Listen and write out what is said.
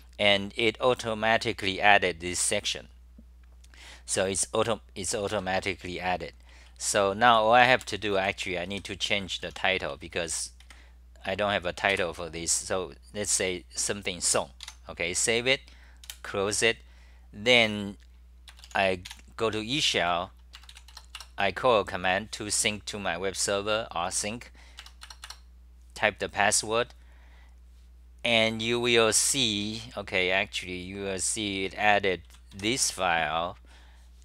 and it automatically added this section. So it's automatically added. So now all I have to do, actually I need to change the title because I don't have a title for this. So let's say something song. Okay, save it, close it, then I go to eShell, I call a command to sync to my web server, rsync, type the password, and you will see, okay, actually you will see it added this file